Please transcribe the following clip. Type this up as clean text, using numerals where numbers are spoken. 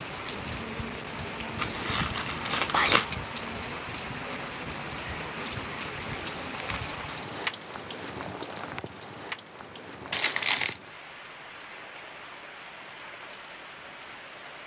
(no speech)